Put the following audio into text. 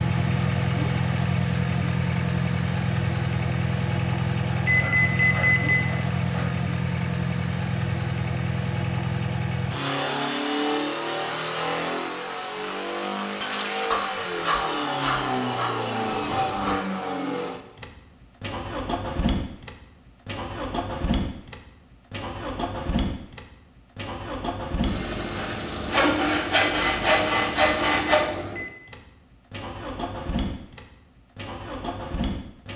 (no speech)